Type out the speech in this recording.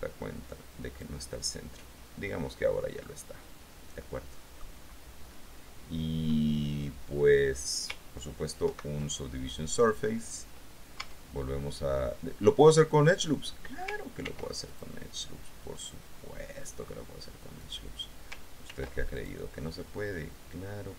da cuenta de que no está el centro. Digamos que ahora ya lo está, ¿de acuerdo? Y pues por supuesto un subdivision surface. Volvemos a... ¿Lo puedo hacer con Edge Loops? Claro que lo puedo hacer con Edge Loops, por supuesto que lo puedo hacer con Edge Loops. ¿Usted que ha creído que no se puede? Claro